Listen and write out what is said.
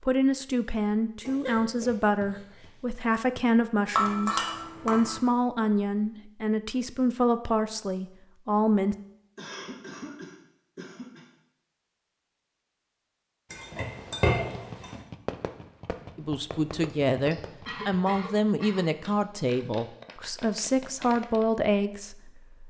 Put in a stew pan 2 ounces of butter with half a can of mushrooms, 1 small onion, and a teaspoonful of parsley, all minced. Vegetables put together, among them even a card table. Of 6 hard-boiled eggs,